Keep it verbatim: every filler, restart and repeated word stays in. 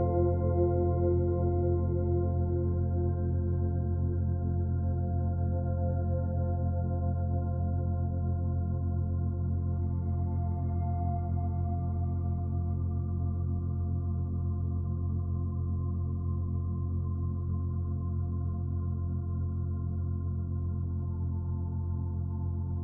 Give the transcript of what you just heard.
(no speech)